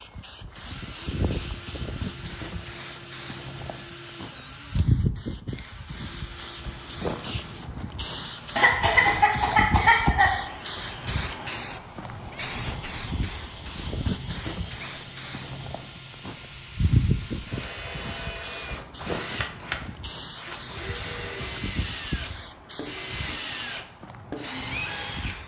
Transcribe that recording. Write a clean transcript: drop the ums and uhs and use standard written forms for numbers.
(no speech)